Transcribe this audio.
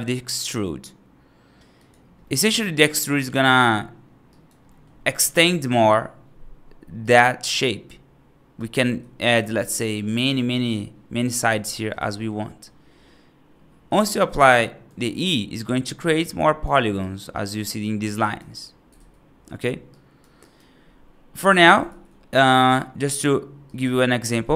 the extrude. Essentially, the extrude is gonna extend more that shape. We can add, let's say, many sides here as we want. Once you apply the E, it's going to create more polygons as you see in these lines. Okay. For now, just to give you an example,